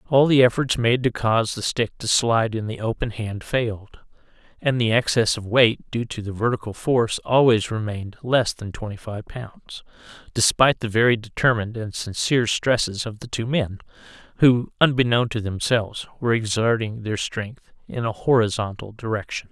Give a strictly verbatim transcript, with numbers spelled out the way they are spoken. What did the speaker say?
All the efforts made to cause the stick to slide in the open hand failed, and the excess of weight due to the vertical force always remained less than twenty-five pounds, despite the very determined and sincere stresses of the two men, who, unbeknown to themselves, were exerting their strength in a horizontal direction.